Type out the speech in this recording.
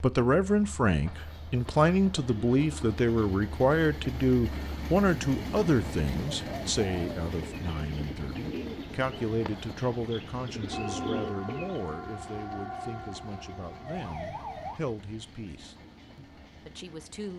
But the Reverend Frank, inclining to the belief that they were required to do 1 or 2 other things, say out of 9 and 30, calculated to trouble their consciences rather more if they would think as much about them, held his peace. But she was too